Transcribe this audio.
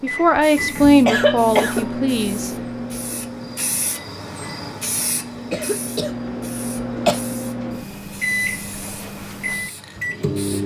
Before I explain, recall, if you please.